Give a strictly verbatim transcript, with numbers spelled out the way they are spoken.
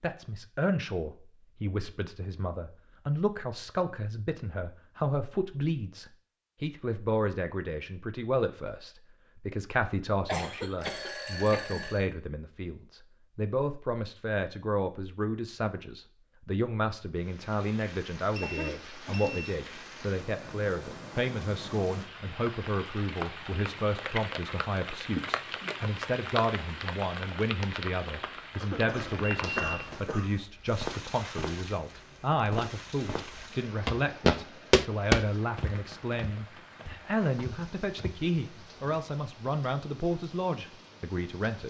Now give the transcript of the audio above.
"That's Miss Earnshaw," he whispered to his mother, "and look how Skulker has bitten her, how her foot bleeds." Heathcliff bore his degradation pretty well at first, because Cathy taught him what she learnt, and worked or played with him in the fields. They both promised fair to grow up as rude as savages, the young master being entirely negligent how they behaved, and what they did, so they kept clear of it. Fame and her scorn, and hope of her approval, were his first prompters to higher pursuits, and instead of guarding him from one and winning him to the other, his endeavours to raise himself had produced just the contrary result. I, like a fool, didn't recollect it, till I heard her laughing and exclaiming, "Ellen, you'll have to fetch the key, or else I must run round to the porter's lodge." Agree to rent it.